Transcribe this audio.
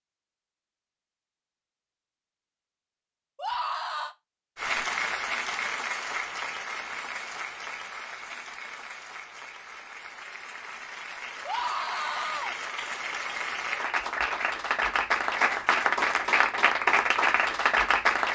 (no speech)